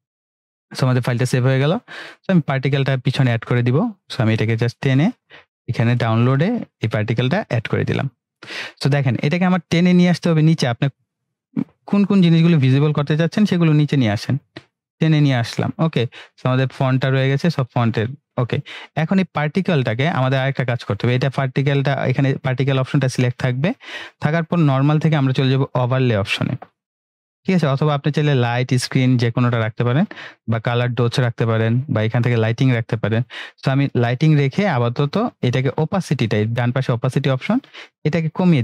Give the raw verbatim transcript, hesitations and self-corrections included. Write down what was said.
So আমাদের ফাইলটা save হয়ে গেল। সো আমি পার্টিকেলটা পিছনে অ্যাড করে দিব। সো আমি এটাকে জাস্ট টেনে এখানে ডাউনলোডে এই পার্টিকেলটা অ্যাড করে দিলাম। সো দেখেন এটাকে আমার টেনে নিয়ে আসতে হবে নিচে। আপনি কোন কোন জিনিসগুলো ভিজিবল করতে চাচ্ছেন সেগুলো নিচে নিয়ে আসেন। টেনে নিয়ে আসলাম। ওকে, সো আমাদের ফন্টটা রয়ে গেছে সব ফন্টের। ওকে, এখন এই পার্টিকেলটাকে আমাদের আরেকটা কাজ করতে হবে। এটা পার্টিকেলটা এখানে পার্টিকেল অপশনটা সিলেক্ট থাকবে, থাকার পর নর্মাল থেকে আমরা চলে যাবো ওভারলে অপশনে, ঠিক আছে? অথবা আপনি চাইলে লাইট স্ক্রিন যে কোনোটা রাখতে পারেন, বা কালার ডোজ রাখতে পারেন, বা এখান থেকে লাইটিং রাখতে পারেন। তো আমি লাইটিং রেখে আপাতত এটাকে ওপাসিটিটাই, ডান পাশে ওপাসিটি অপশন, এটাকে কমিয়ে